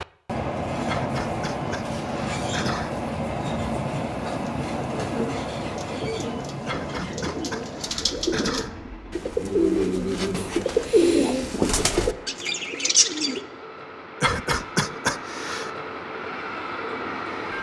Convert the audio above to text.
(no speech)